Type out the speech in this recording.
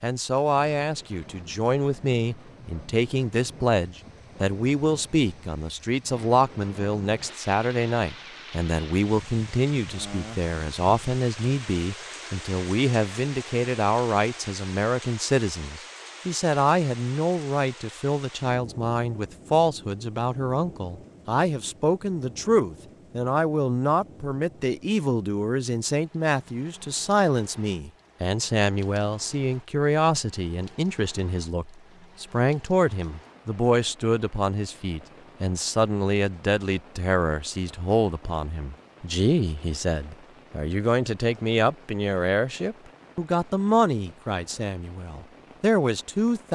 And so I ask you to join with me in taking this pledge that we will speak on the streets of Lockmanville next Saturday night, and that we will continue to speak there as often as need be until we have vindicated our rights as American citizens. He said I had no right to fill the child's mind with falsehoods about her uncle. I have spoken the truth, and I will not permit the evildoers in St. Matthew's to silence me. And Samuel, seeing curiosity and interest in his look, sprang toward him. The boy stood upon his feet, and suddenly a deadly terror seized hold upon him. "Gee," he said, "are you going to take me up in your airship?" "Who got the money?" cried Samuel. "There was $2,000